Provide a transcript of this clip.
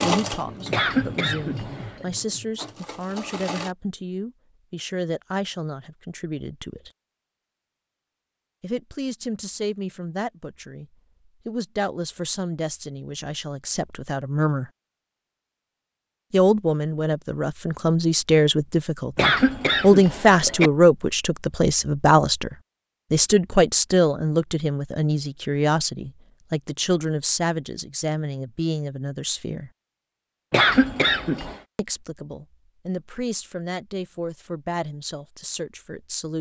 Then he paused, but resumed, "My sisters, if harm should ever happen to you, be sure that I shall not have contributed to it." If it pleased him to save me from that butchery, it was doubtless for some destiny which I shall accept without a murmur. The old woman went up the rough and clumsy stairs with difficulty, holding fast to a rope which took the place of a baluster. They stood quite still and looked at him with uneasy curiosity, like the children of savages examining a being of another sphere. Inexplicable, and the priest from that day forth forbade himself to search for its solution.